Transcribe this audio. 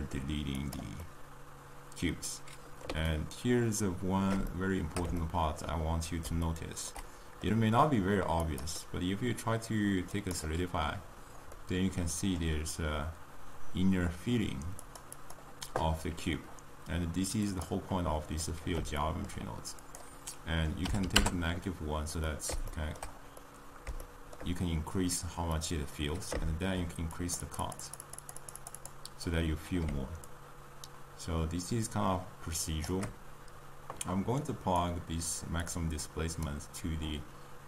deleting the cubes. And here's one very important part I want you to notice. It may not be very obvious, but if you try to take a solidify, then you can see there's a inner filling of the cube, and this is the whole point of this fill geometry nodes. And you can take the -1 so that you can increase how much it fills, and then you can increase the count so that you fill more. So this is kind of procedural. I'm going to plug this maximum displacement to the